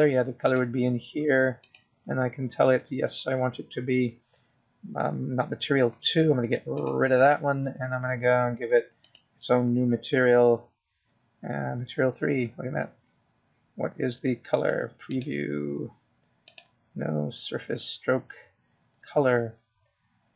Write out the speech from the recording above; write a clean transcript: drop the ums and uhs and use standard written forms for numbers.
Yeah, the color would be in here, and I can tell it, yes, I want it to be not material 2. I'm going to get rid of that one, and I'm going to go and give it its own new material, material 3. Look at that. What is the color? Preview. No surface stroke color.